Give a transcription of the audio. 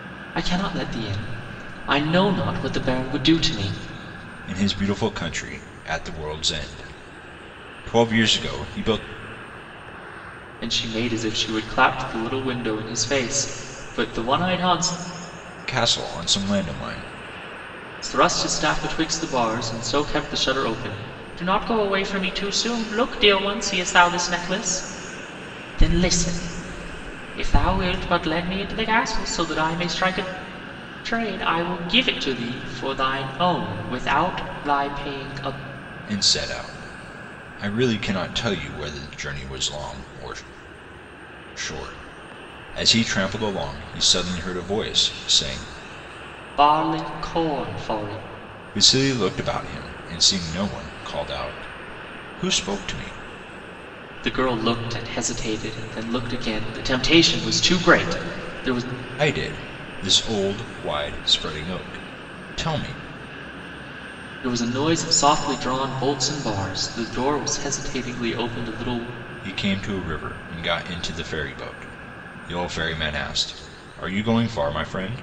I cannot let thee in. I know not what the Baron would do to me. In his beautiful country, at the world's end. 12 years ago, he built... And she made as if she would clap to the little window in his face, but the one-eyed Hans... castle on some land of mine. Thrust his staff betwixt the bars, and so kept the shutter open. Do not go away from me too soon. Look, dear one, seest thou this necklace? Then listen. If thou wilt but let me into the castle, so that I may strike a trade, I will give it to thee for thine own, without thy paying a... And set out. I really cannot tell you whether the journey was long or short. As he trampled along, he suddenly heard a voice, saying, Barley, corn, Folly. Vasily looked about him, and seeing no one, called out, Who spoke to me? The girl looked and hesitated, and then looked again. The temptation was too great. There was... I did. This old, wide, spreading oak. Tell me. There was a noise of softly drawn bolts and bars. The door was hesitatingly opened a little... He came to a river, and got into the ferry boat. The old ferryman asked, Are you going far, my friend?